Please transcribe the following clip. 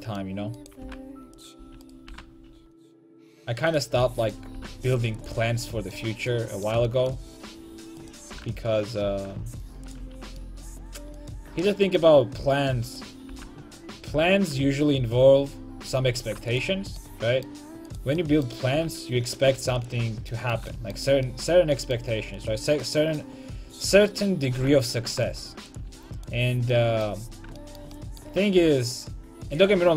time, you know? I kind of stopped like building plans for the future a while ago because here's the thing about plans. Plans usually involve some expectations, right? When you build plans, you expect something to happen, like certain expectations, right? Certain degree of success. And thing is, and don't get me wrong,